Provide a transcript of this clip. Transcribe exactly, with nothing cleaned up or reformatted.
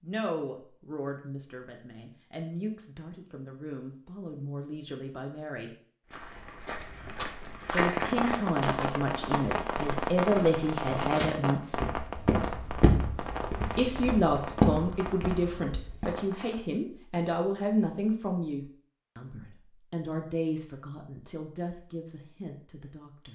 "No!" roared Mister Redmain, and Mewks darted from the room, followed more leisurely by Mary. There was ten times as much in it as ever Letty had had at once. "If you loved Tom, it would be different, but you hate him, and I will have nothing from you," and our days forgotten till death gives a hint to the doctor.